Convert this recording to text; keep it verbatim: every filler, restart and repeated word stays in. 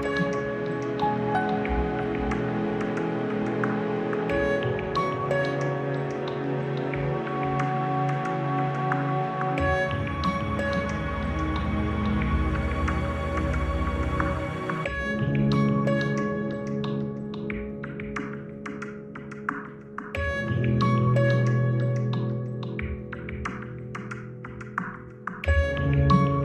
(no speech)